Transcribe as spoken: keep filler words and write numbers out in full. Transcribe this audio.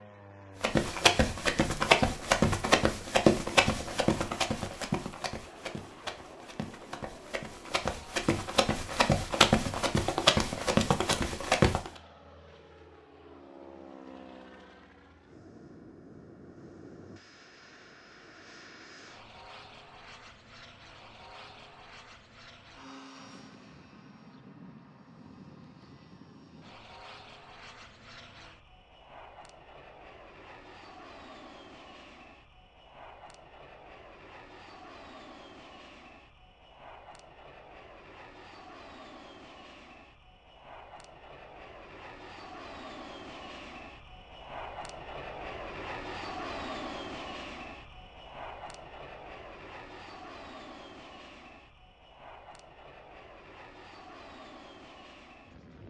(no speech)